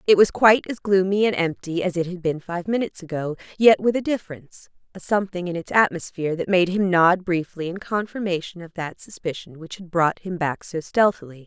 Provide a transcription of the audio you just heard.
It was quite as gloomy and empty as it had been 5 minutes ago, yet with a difference, a something in its atmosphere that made him nod briefly in confirmation of that suspicion which had brought him back so stealthily.